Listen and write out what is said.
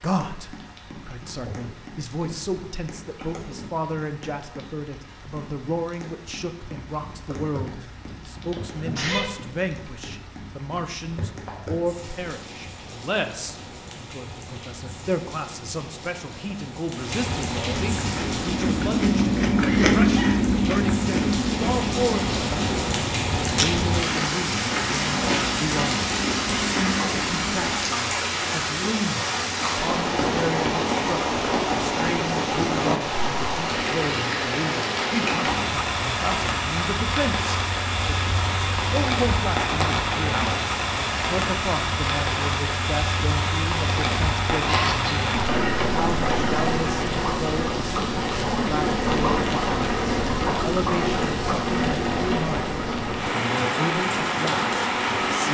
God! cried Sarping, his voice so tense that both his father and Jasper heard it, above the roaring which shook and rocked the world. The spokesmen must vanquish the Martians or perish. Unless, retorted the professor, their class has some special heat and cold resistance quality, we can plunge depression, burning death, star forward. What the fuck, the matter with this gas don't feel of the transportation how much doubtless elevation of something like 300 and they're able to fly